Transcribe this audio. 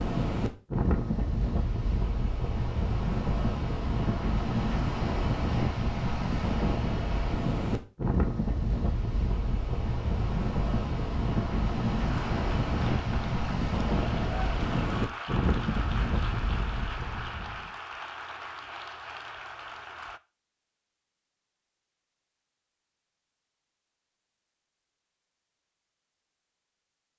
(no speech)